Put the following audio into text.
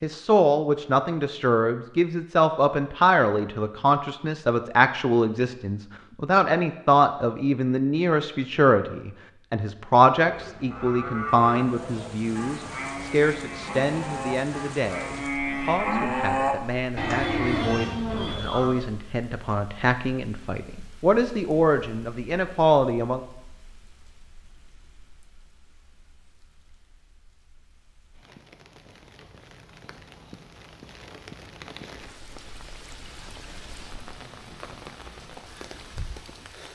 His soul, which nothing disturbs, gives itself up entirely to the consciousness of its actual existence, without any thought of even the nearest futurity, and his projects, equally confined with his views, scarce extend to the end of the day. Hobbes would have it that man is naturally void and always intent upon attacking and fighting. What is the origin of the inequality among